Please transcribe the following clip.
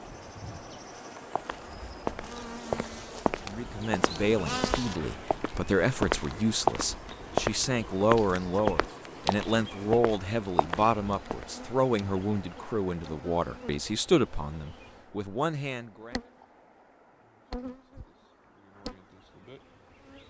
Recommenced bailing feebly, but their efforts were useless. She sank lower and lower, and at length rolled heavily bottom upwards, throwing her wounded crew into the water. He stood upon them, with one hand grasping.